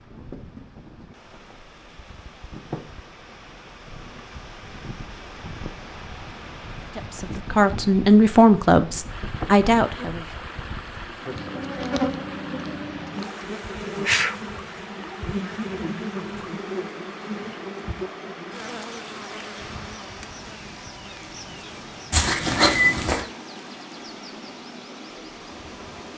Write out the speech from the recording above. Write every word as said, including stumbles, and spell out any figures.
Steps of the Carlton and Reform clubs. I doubt, however.